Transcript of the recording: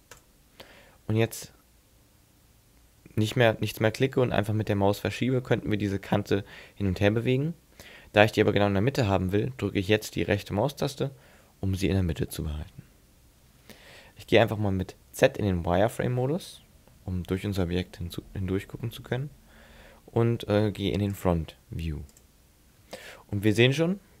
und jetzt nichts mehr klicke und einfach mit der Maus verschiebe, könnten wir diese Kante hin und her bewegen. Da ich die aber genau in der Mitte haben will, drücke ich jetzt die rechte Maustaste, um sie in der Mitte zu behalten. Ich gehe einfach mal mit Z in den Wireframe-Modus, um durch unser Objekt hindurch gucken zu können, und gehe in den Front View. Und wir sehen schon,